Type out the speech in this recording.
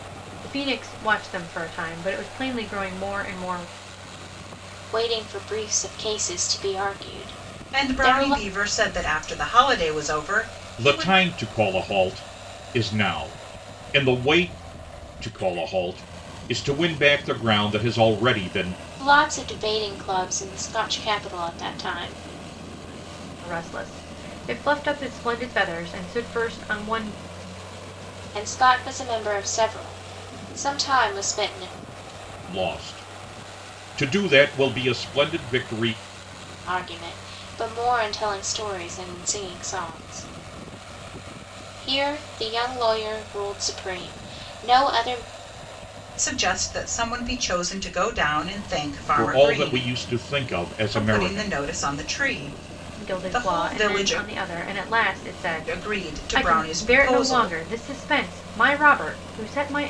Phoenix watched them for a time, but it was plainly growing more and more... waiting for briefs of cases to be argued. And Brownie Beaver said that after the holiday was over... The time to call a halt is now. And the way to call a halt is to win back the ground that has already been... Lots of debating clubs in the Scotch capital at that time. Restless. It fluffed up its splendid feathers and stood first on one... And Scott was a member of several. Some time was spent in it. Lost. To do that will be a splendid victory. Argument, but more in telling stories than in singing songs. Here, the young lawyer ruled supreme. No other... Suggest that someone be chosen to go down and thank Farmer Green. For all that we used to think of as American. Putting the notice on the tree. Gilded Claw, and then on the other, and at last it said, agreed to Brownie's proposal. I can bear it no longer, this suspense. My Robert, who set my